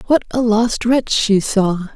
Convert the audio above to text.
What a lost wretch she saw!